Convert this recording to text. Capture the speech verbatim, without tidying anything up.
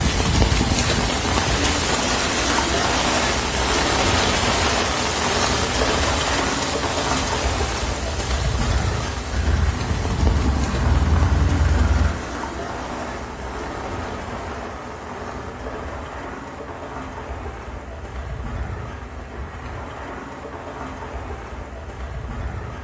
(no speech)